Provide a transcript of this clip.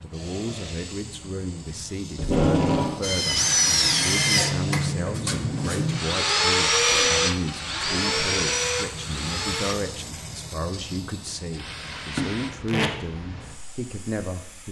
The walls of Edred's room receded further and further, and found themselves in great white halls, avenues of twin pillars stretching in every direction as far as you could see. It's all true of Doom. He could never